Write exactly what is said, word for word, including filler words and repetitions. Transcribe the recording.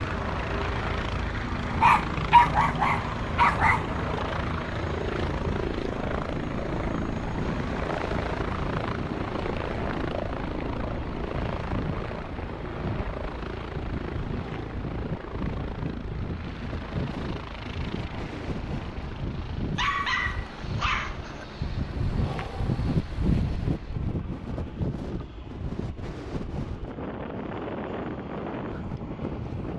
(no speech)